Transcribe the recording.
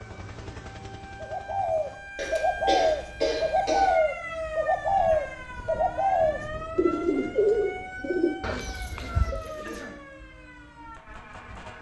(no speech)